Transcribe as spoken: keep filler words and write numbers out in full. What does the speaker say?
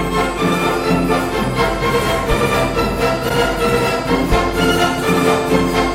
(no speech)